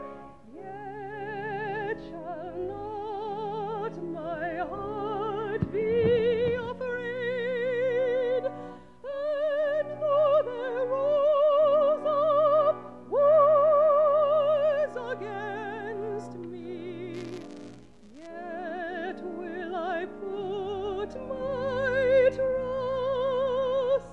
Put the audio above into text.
(no speech)